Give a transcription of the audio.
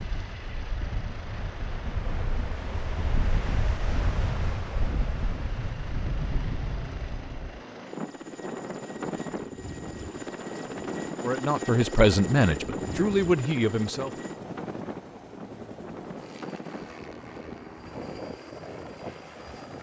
Were it not for his present management, truly would he of himself.